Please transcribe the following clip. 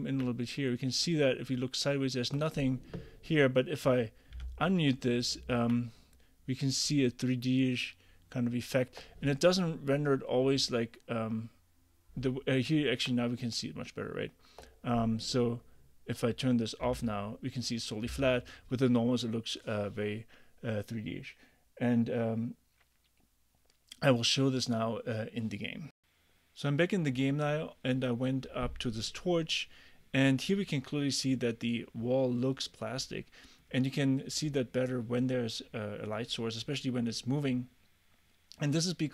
in a little bit here, you can see that if you look sideways, there's nothing here. But if I unmute this, we can see a 3D-ish kind of effect, and it doesn't render it always like here. Actually, now we can see it much better, right? So if I turn this off now, we can see it's totally flat. With the normals, it looks very 3D-ish, and I will show this now in the game. So I'm back in the game now, and I went up to this torch, and here we can clearly see that the wall looks plastic, and you can see that better when there's a light source, especially when it's moving. And this is because